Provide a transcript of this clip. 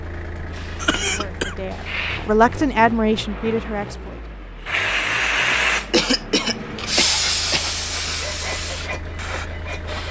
Good work, good dad. Reluctant admiration greeted her exploit.